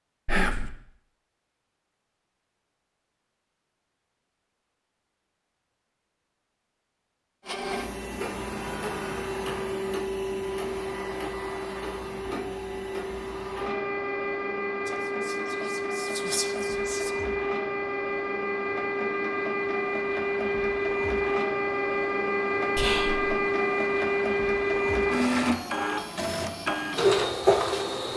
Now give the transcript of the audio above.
(no speech)